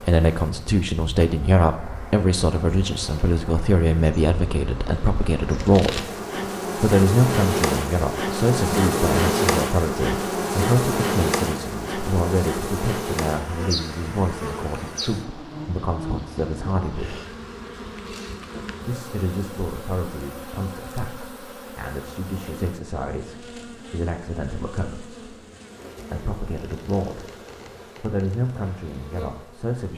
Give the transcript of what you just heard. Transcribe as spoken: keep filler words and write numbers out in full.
In any constitutional state in Europe, every sort of religious and political theory may be advocated and propagated abroad. But there is no country in Europe so subdued by any single authority, and most of the free citizens who are ready to protect the man who leads his voice in the court of truth, and the consequences of his hardihood. This irresistible authority comes to attack, and its judicious exercise is an accidental occurrence, and propagated abroad. For there is no country in Europe so subdued